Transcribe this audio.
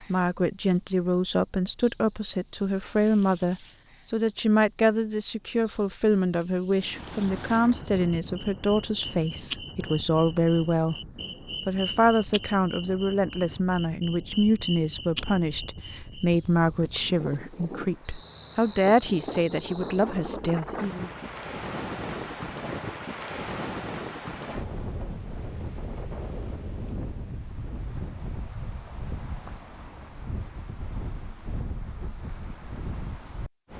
Margaret gently rose up and stood opposite to her frail mother, so that she might gather the secure fulfillment of her wish from the calm steadiness of her daughter's face. It was all very well, but her father's account of the relentless manner in which mutinies were punished made Margaret shiver and creep. How dared he say that he would love her still?